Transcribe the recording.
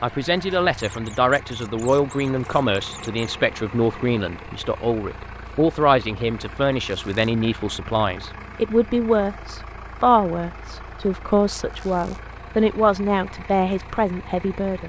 I presented a letter from the directors of the Royal Greenland Commerce to the Inspector of North Greenland, Mr. Ulrich, authorising him to furnish us with any needful supplies. It would be worse, far worse, to have caused such woe than it was now to bear his present heavy burden.